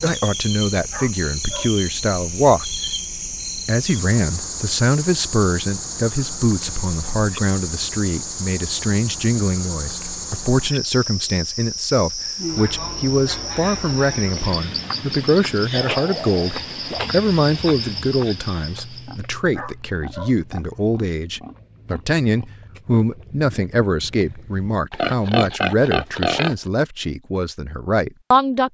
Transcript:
I ought to know that figure and peculiar style of walk." As he ran, the sound of his spurs and of his boots upon the hard ground of the street made a strange jingling noise, a fortunate circumstance in itself, which he was far from reckoning upon. But the grocer had a heart of gold, ever mindful of the good old times, a trait that carries youth into old age. D'Artagnan, whom nothing ever escaped, remarked how much redder Truchen's left cheek was than her right.